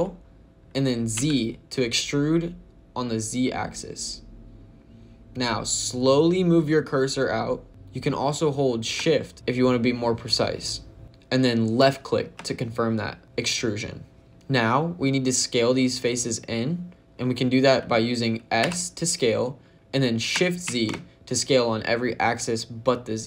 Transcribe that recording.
and then Z to extrude on the Z axis. Now slowly move your cursor out. You can also hold Shift if you want to be more precise, and then left click to confirm that extrusion. Now we need to scale these faces in, and we can do that by using S to scale and then Shift Z to scale on every axis but the Z.